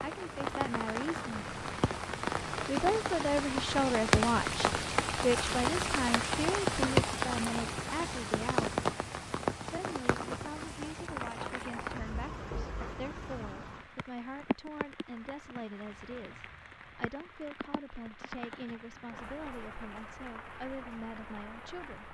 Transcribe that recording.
I can fix that now easy. We both looked over his shoulder at the watch, which by this time seriously was 5 minutes after the hour. Suddenly, we saw the fuse of the watch begin to turn backwards. Therefore, with my heart torn and desolated as it is, I don't feel called upon to take any responsibility upon myself other than that of my own children.